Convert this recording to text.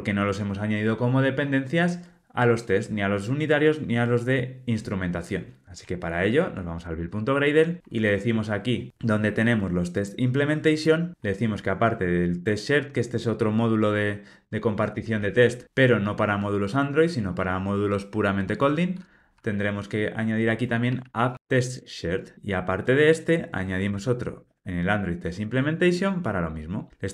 que no los hemos añadido como dependencias a los tests, ni a los unitarios ni a los de instrumentación. Así que para ello nos vamos al build.gradle y le decimos aquí donde tenemos los test implementation, le decimos que aparte del test shared, que este es otro módulo de compartición de test, pero no para módulos Android, sino para módulos puramente Kotlin, tendremos que añadir aquí también app test shared. Y aparte de este, añadimos otro en el Android Test Implementation para lo mismo.